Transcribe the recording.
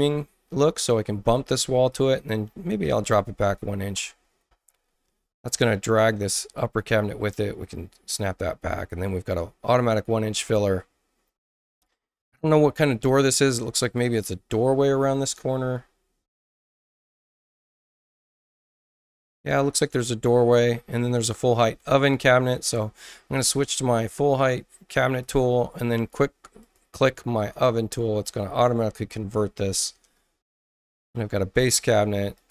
look, so I can bump this wall to it, and then maybe I'll drop it back 1 inch. That's going to drag this upper cabinet with it. We can snap that back, and then we've got an automatic 1 inch filler. I don't know what kind of door this is. It looks like maybe it's a doorway around this corner. Yeah, it looks like there's a doorway, and then there's a full height oven cabinet. So I'm going to switch to my full height cabinet tool, and then click my oven tool. It's going to automatically convert this. And I've got a base cabinet,